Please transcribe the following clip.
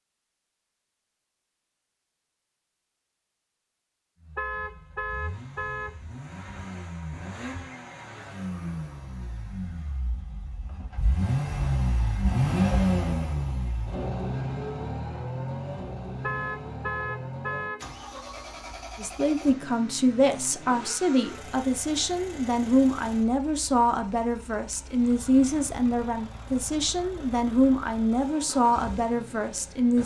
Lately come to this, our city, a physician than whom I never saw a better versed in diseases and their physician than whom I never saw a better versed in